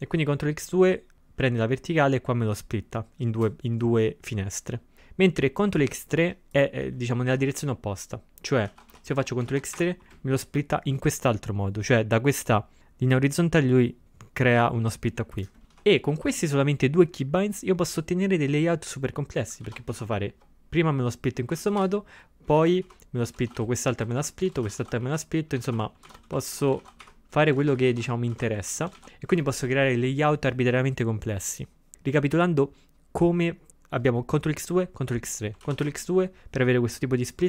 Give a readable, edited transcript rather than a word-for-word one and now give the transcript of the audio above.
e quindi CTRL X2 prende la verticale e qua me lo splitta in due finestre. Mentre CTRL X3 è diciamo nella direzione opposta, cioè se io faccio CTRL X3 me lo splitta in quest'altro modo, cioè da questa linea orizzontale lui crea uno split qui. E con questi solamente 2 keybinds io posso ottenere dei layout super complessi, perché posso fare prima me lo splitto in questo modo, poi me lo splitto, quest'altra me la splitto, quest'altra me la splitto, insomma posso fare quello che diciamo mi interessa e quindi posso creare layout arbitrariamente complessi. Ricapitolando, come abbiamo CTRL X2, CTRL X3, CTRL X2 per avere questo tipo di split,